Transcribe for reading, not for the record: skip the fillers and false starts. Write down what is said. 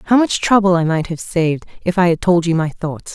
How much trouble I might have saved if I had told you my thoughts.